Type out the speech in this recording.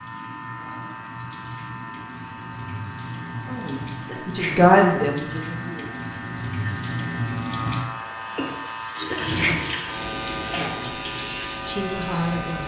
which guided them to disappear. Chihuahua.